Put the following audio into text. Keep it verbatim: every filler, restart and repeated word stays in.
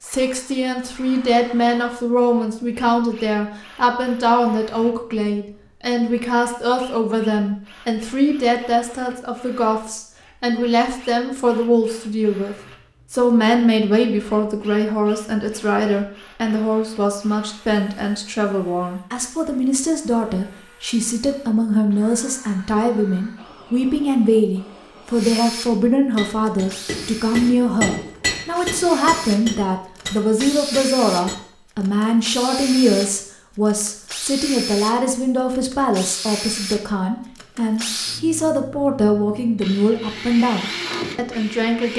Sixty and three dead men of the Romans we counted there, up and down that oak glade, and we cast earth over them, and three dead dastards of the Goths, and we left them for the wolves to deal with. So men made way before the grey horse and its rider, and the horse was much spent and travel-worn. As for the minister's daughter, she sitteth among her nurses and tired women, weeping and wailing, for they had forbidden her fathers to come near her. Now it so happened that the Wazir of Basora, a man short in years, was sitting at the lattice window of his palace opposite the Khan, and he saw the porter walking the mule up and down, and drank again.